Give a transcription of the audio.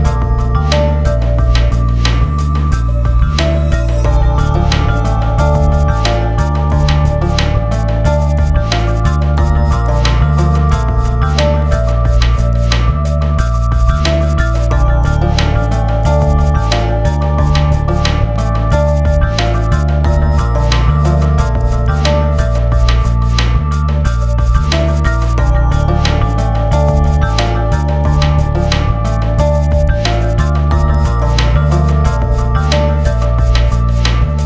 (no speech)